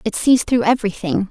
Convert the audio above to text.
It sees through everything.